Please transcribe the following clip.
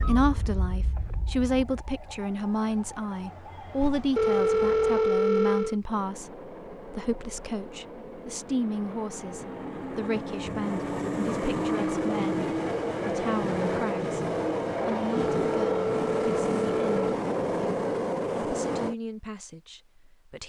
In afterlife, she was able to picture in her mind's eye all the details of that tableau in the mountain pass, the hopeless coach, the steaming horses, the rakish bandit and his picturesque men, the towering crags, and the native girl facing the end. Opposite Union Passage, but